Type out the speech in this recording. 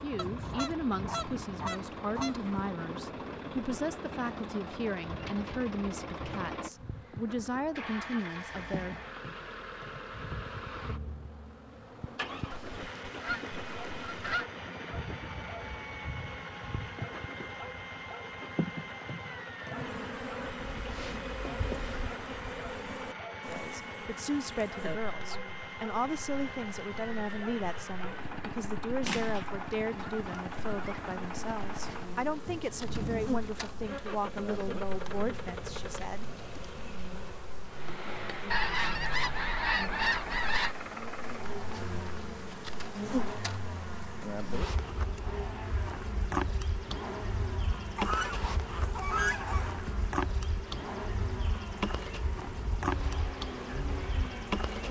few, even amongst Pussy's most ardent admirers, who possess the faculty of hearing and have heard the music of cats, would desire the continuance of their but soon spread to the girls, and all the silly things that were done in Avonlea that summer, because the doers thereof were dared to do them would fill a book by themselves. I don't think it's such a very wonderful thing to walk a little low board fence, she said.